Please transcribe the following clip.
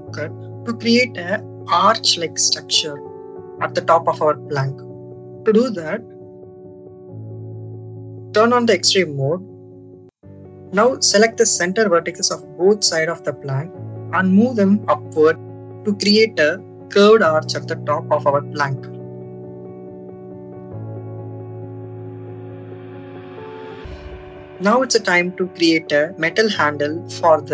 to create an arch-like structure at the top of our plank. To do that, turn on the extreme mode. Now select the center vertices of both sides of the plank and move them upward to create a curved arch at the top of our plank. Now it's a time to create a metal handle for the